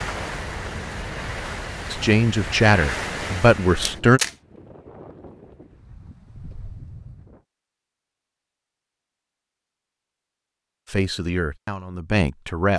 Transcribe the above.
Exchange of chatter, but we're stern. Face of the earth down on the bank to rest.